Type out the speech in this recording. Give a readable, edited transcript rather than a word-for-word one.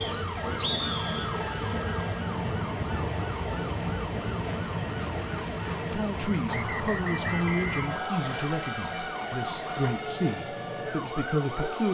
The tall trees are colorless foliage and easy to recognize. This great sea looks because of peculiar